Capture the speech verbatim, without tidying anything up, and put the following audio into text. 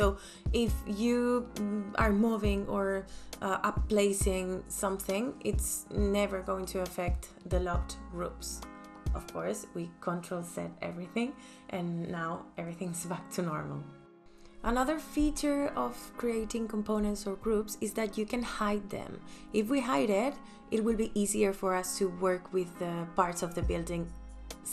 So if you are moving or uh, up placing something, it's never going to affect the locked groups. Of course, we control set everything, and now everything's back to normal. Another feature of creating components or groups is that you can hide them. If we hide it, it will be easier for us to work with the parts of the building